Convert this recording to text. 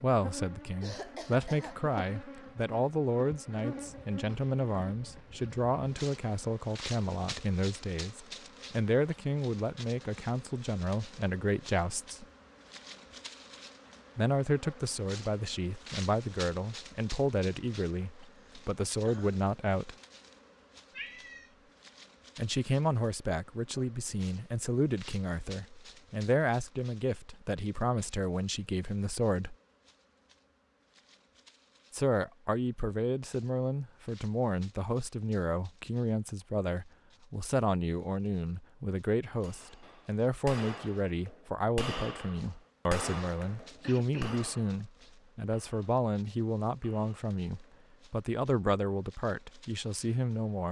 "Well," said the king, "let make a cry, that all the lords, knights, and gentlemen of arms should draw unto a castle called Camelot in those days, and there the king would let make a council general and a great jousts." Then Arthur took the sword by the sheath and by the girdle, and pulled at it eagerly, but the sword would not out. And she came on horseback, richly beseen, and saluted King Arthur, and there asked him a gift that he promised her when she gave him the sword. "Sir, are ye purveyed," said Merlin, "for to morn the host of Nero, King Rience's brother, will set on you or noon with a great host, and therefore make you ready, for I will depart from you." "Or," said Merlin, "he will meet with you soon, and as for Balin, he will not be long from you, but the other brother will depart, ye shall see him no more."